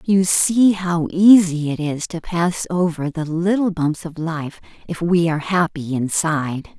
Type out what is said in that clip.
You see how easy it is to pass over the little bumps of life if we are happy inside.